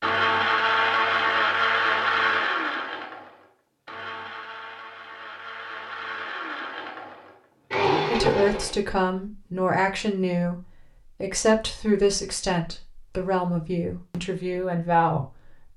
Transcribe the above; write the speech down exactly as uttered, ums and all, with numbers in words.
Into earths to come, nor action new, except through this extent, the realm of you. Interview and vow,